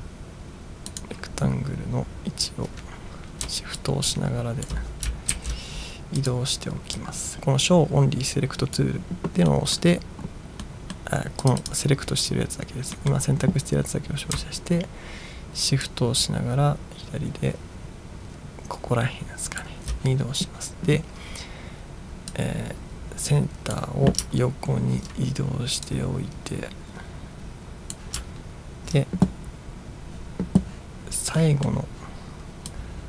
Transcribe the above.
レクタングルの位置をシフトを押しながらで移動しておきます。この Show Only Select Tool っていうのを押して、このセレクトしてるやつだけです。今選択してるやつだけを照射して、シフトをしながら左でここら辺ですかね、移動します。で、センターを横に移動しておいて、で、最後の